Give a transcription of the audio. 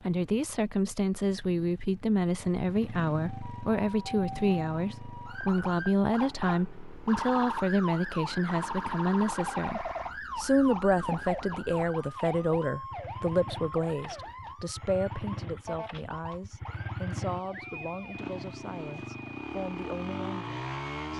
Under these circumstances, we repeat the medicine every hour or every 2 or 3 hours, 1 globule at a time, until all further medication has become unnecessary. Soon the breath infected the air with a fetid odor. The lips were glazed. Despair painted itself in the eyes, and sobs with long intervals of silence formed the only language.